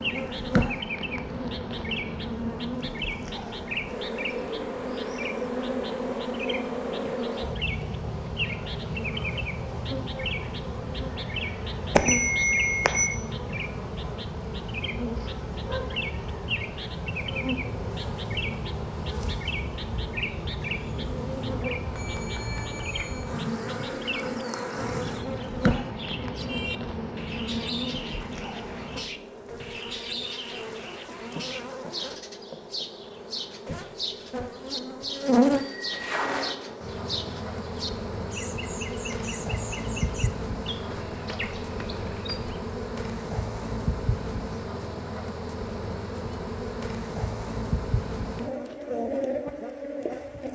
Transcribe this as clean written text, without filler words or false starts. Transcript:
(no speech)